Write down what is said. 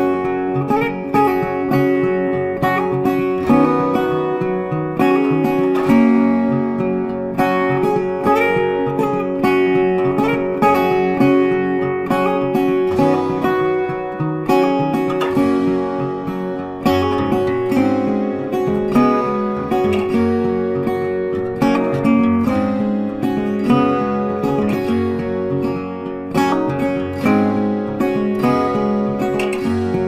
(no speech)